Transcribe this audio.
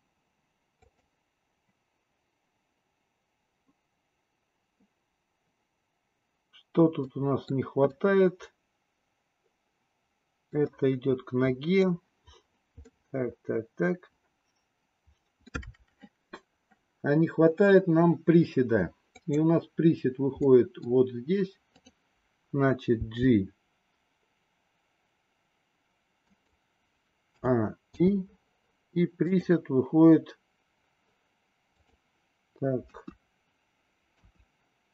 Что тут у нас не хватает? Это идет к ноге. Так. А не хватает нам приседа. И у нас присед выходит вот здесь. Значит, G. И присед выходит так.